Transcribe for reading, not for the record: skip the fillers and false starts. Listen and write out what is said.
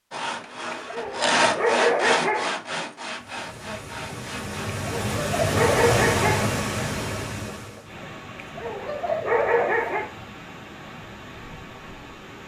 (no speech)